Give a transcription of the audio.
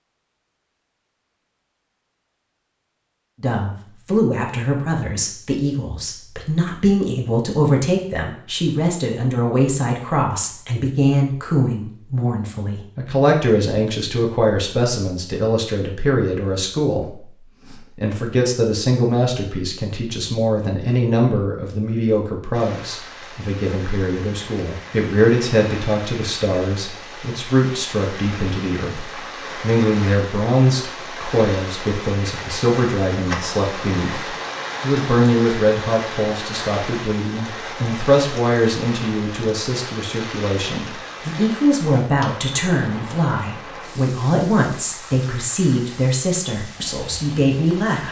Dove flew after her brothers, the eagles, but not being able to overtake them, she rested under a wayside cross and began cooing mournfully. A collector is anxious to acquire specimens to illustrate a period or a school, and forgets that a single masterpiece can teach us more than any number of the mediocre products of a given period or school. It reared its head to talk to the stars, its roots struck deep into the earth, mingling their bronzed coils with those of the silver dragon that slept beneath. It would burn you with red-hot coals to stop your bleeding, and thrust wires into you to assist your circulation. The eagles were about to turn and fly, when all at once they perceived their sister. "So you gave me laugh,"